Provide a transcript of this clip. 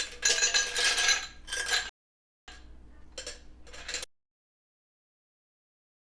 (no speech)